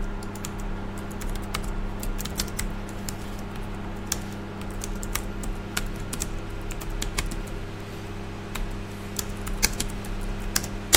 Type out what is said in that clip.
(no speech)